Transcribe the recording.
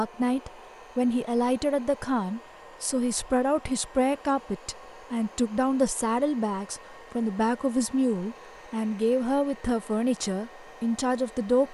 dark night, when he alighted at the khan, so he spread out his prayer carpet and took down the saddlebags from the back of his mule and gave her with her furniture in charge of the door